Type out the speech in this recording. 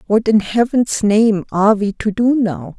What in heaven's name are we to do now?